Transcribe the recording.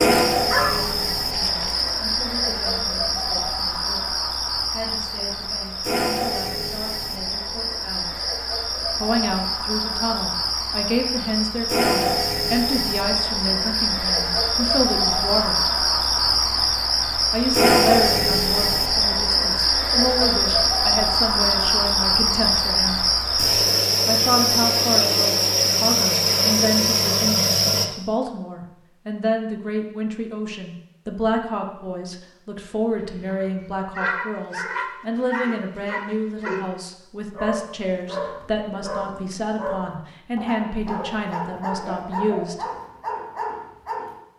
Going out through the tunnel, I gave the hens their food, emptied the ice from their drinking pan, and filled it with water. I used to glare at him on water from a distance, and only wished I had some way of showing my contempt for him. I thought of how far it was to Chicago, and then to Virginia, to Baltimore, and then the great wintry ocean. The Black Hawk boys looked forward to marrying Black Hawk girls, and living in a brand new little house with best chairs that must not be sat upon and hand-painted china that must not be used.